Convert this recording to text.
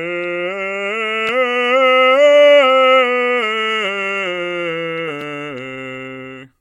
(no speech)